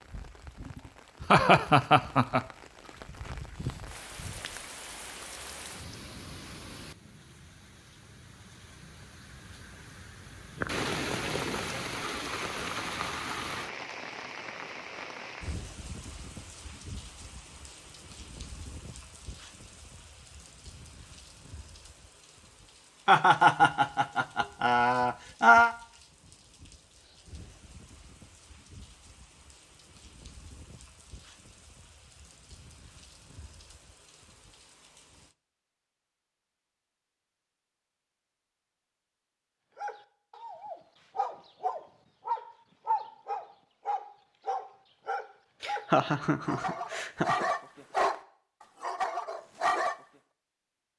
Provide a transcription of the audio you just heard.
(no speech)